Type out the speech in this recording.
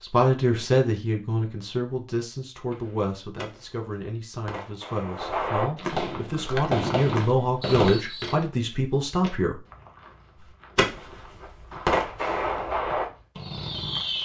Spotted Deer said that he had gone a considerable distance toward the west without discovering any sign of his foes. Well, if this water is near the Mohawk village, why did these people stop here?